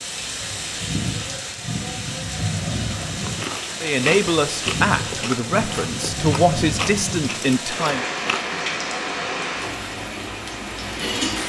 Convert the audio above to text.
They enable us to act with reference to what is distant in time.